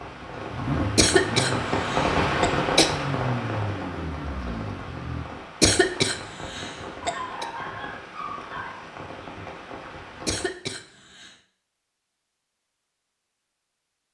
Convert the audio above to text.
(no speech)